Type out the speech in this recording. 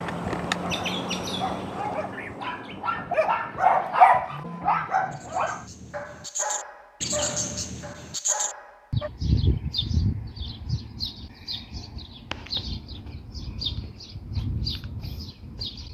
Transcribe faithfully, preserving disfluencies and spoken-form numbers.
(no speech)